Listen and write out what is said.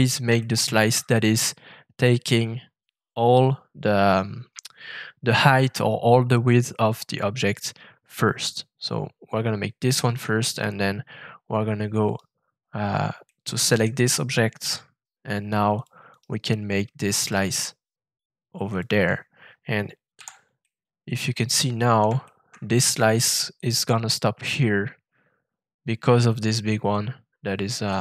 is make the slice that is taking all the height or all the width of the object first. So we're going to make this one first, and then we're going to go to select this object, and now we can make this slice over there. And if you can see now, this slice is going to stop here because of this big one that is